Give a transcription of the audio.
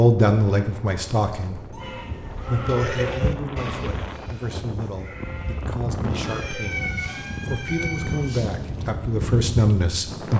Rolled down the leg of my stocking, but though it only moved my foot ever so little, it caused me sharp pain, for feeling was coming back after the first numbness.